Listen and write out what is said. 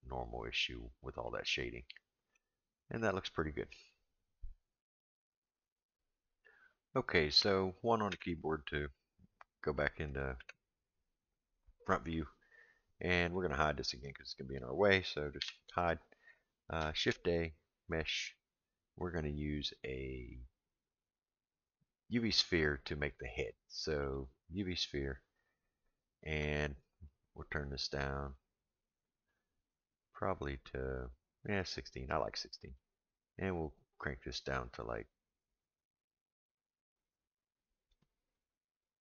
normal issue with all that shading. And that looks pretty good. Okay, so one on the keyboard to go back into front view. And we're going to hide this again because it's going to be in our way. So just hide. Shift A, mesh. We're going to use a UV sphere to make the head. So UV sphere. And we'll turn this down probably to 16. I like 16. And we'll crank this down to like